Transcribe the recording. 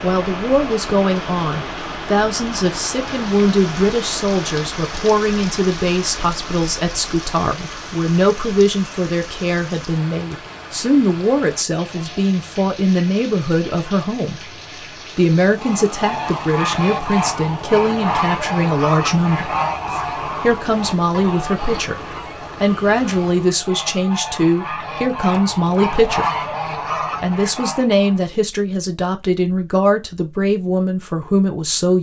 While the war was going on, thousands of sick and wounded British soldiers were pouring into the base hospitals at Scutari, where no provision for their care had been made. Soon the war itself was being fought in the neighborhood of her home. The Americans attacked the British near Princeton, killing and capturing a large number. Here comes Molly with her pitcher. And gradually this was changed to Here Comes Molly Pitcher. And this was the name that history has adopted in regard to the brave woman for whom it was so